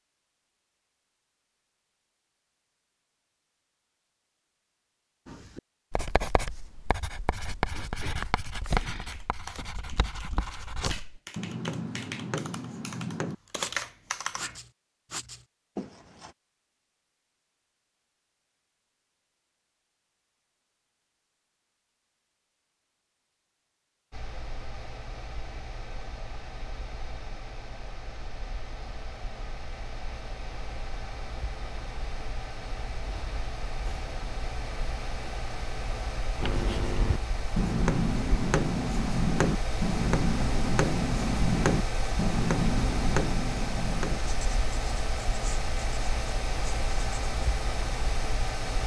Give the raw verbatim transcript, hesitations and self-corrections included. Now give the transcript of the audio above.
(no speech)